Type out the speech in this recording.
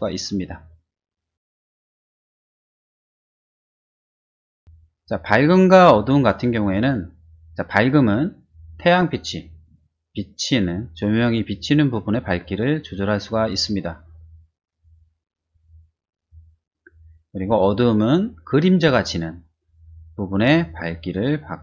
있습니다. 자, 밝음과 어두움 같은 경우에는, 자, 밝음은 태양빛이 비치는, 조명이 비치는 부분의 밝기를 조절할 수가 있습니다. 그리고 어두움은 그림자가 지는 부분의 밝기를